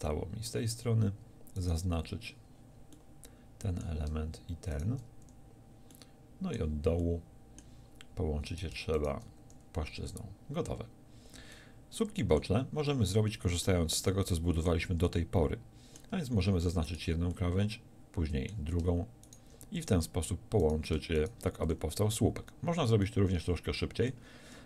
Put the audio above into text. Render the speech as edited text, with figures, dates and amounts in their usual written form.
Zostało mi z tej strony zaznaczyć ten element i ten. No i od dołu połączyć je trzeba płaszczyzną. Gotowe. Słupki boczne możemy zrobić korzystając z tego, co zbudowaliśmy do tej pory. A więc możemy zaznaczyć jedną krawędź, później drugą i w ten sposób połączyć je tak, aby powstał słupek. Można zrobić to również troszkę szybciej,